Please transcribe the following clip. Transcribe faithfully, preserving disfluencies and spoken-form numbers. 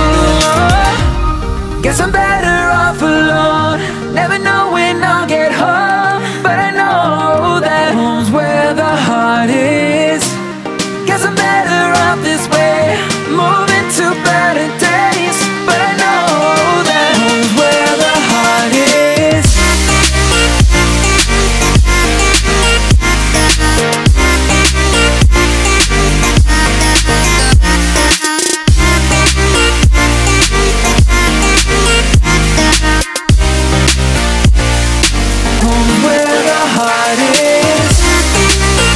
Guess I'm better off alone, never know when I'll get home, but I know that home's where the heart is. Guess I'm better off this way, moving to better days, but I know that home's where the heart is. Home's where the heart is.